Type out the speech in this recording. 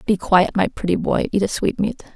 Be quiet, my pretty boy, eat a sweetmeat.